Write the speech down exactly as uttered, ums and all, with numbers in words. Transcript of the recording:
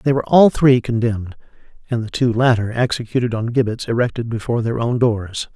They were all three condemned, and the two latter executed on gibbets erected before their own doors.